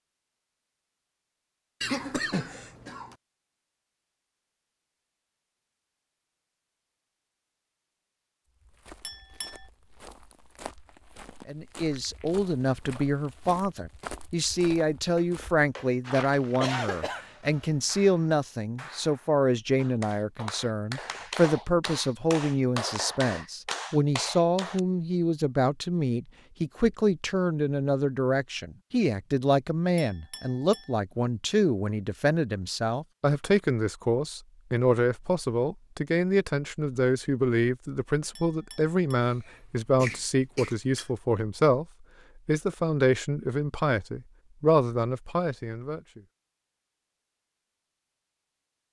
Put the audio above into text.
And is old enough to be her father. You see, I tell you frankly that I won her, and conceal nothing, so far as Jane and I are concerned, for the purpose of holding you in suspense. When he saw whom he was about to meet, he quickly turned in another direction. He acted like a man, and looked like one too when he defended himself. I have taken this course, in order, if possible, to gain the attention of those who believe that the principle that every man is bound to seek what is useful for himself is the foundation of impiety, rather than of piety and virtue.